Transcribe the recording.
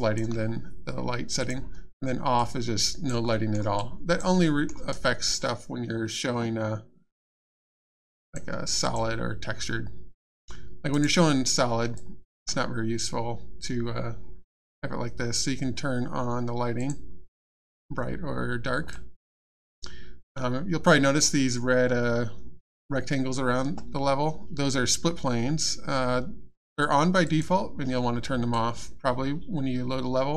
lighting than the light setting. And then off is just no lighting at all. That only affects stuff when you're showing like a solid or textured. Like when you're showing solid, it's not very useful to have it like this. So you can turn on the lighting, bright or dark. You'll probably notice these red rectangles around the level. Those are split planes. They're on by default, and you'll want to turn them off probably when you load a level.